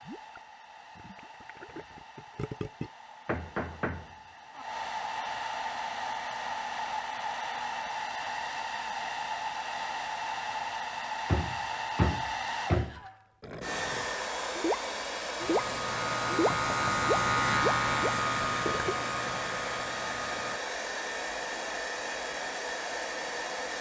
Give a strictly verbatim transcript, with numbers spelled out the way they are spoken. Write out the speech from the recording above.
(no speech)